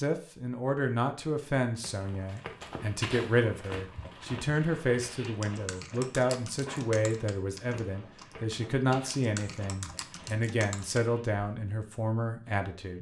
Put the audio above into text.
if, in order not to offend Sonia and to get rid of her, she turned her face to the window, looked out in such a way that it was evident that she could not see anything, and again settled down in her former attitude.